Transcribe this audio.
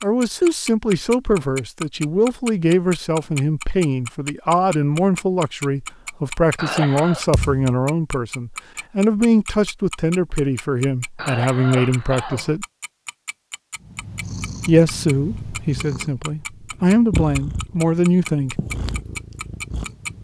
Or was Sue simply so perverse that she willfully gave herself and him pain for the odd and mournful luxury of practicing long-suffering on her own person, and of being touched with tender pity for him at having made him practice it? "Yes, Sue," he said simply. "I am to blame, more than you think."